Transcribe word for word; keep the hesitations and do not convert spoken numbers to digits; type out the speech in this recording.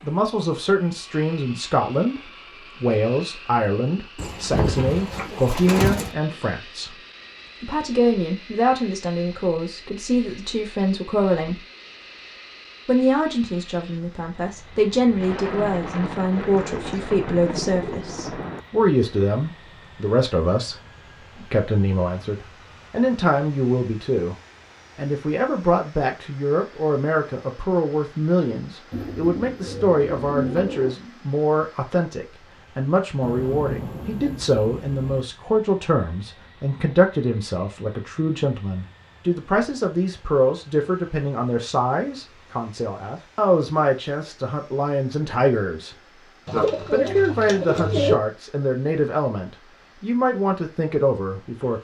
The muscles of certain streams in Scotland, Wales, Ireland, Saxony, Bohemia, and France. The Patagonian, without understanding the cause, could see that the two friends were quarrelling. When the Argentines travelled in the Pampas, they generally dig wells and find water a few feet below the surface. We're used to them, the rest of us, Captain Nemo answered. And in time you will be too. And if we ever brought back to Europe or America a pearl worth millions, it would make the story of our adventures more authentic and much more rewarding. He did so in the most cordial terms and conducted himself like a true gentleman. Do the prices of these pearls differ depending on their size? Conseil asked. Now's my chance to hunt lions and tigers. But if you're invited to hunt sharks in their native element, you might want to think it over before